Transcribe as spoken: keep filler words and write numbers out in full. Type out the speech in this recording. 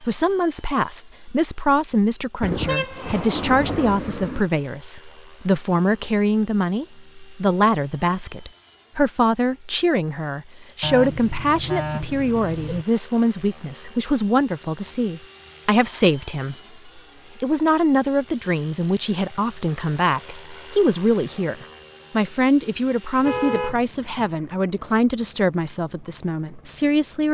For some months past, Miss Pross and Mister Cruncher had discharged the office of purveyors, the former carrying the money, the latter the basket. Her father, cheering her, showed a compassionate superiority to this woman's weakness which was wonderful to see. "I have saved him." It was not another of the dreams in which he had often come back. He was really here. "My friend, if you were to promise me the price of heaven, I would decline to disturb myself at this moment. Seriously,